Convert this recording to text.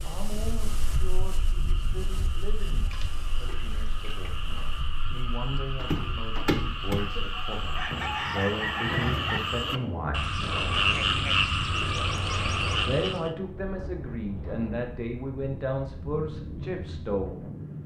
Amo your living in one way of motion towards the corner. They introduced the second wife. Then I took them as agreed, and that day we went down Spur's Chepstow.